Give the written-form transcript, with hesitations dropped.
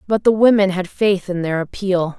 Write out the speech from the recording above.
But the women had faith in their appeal.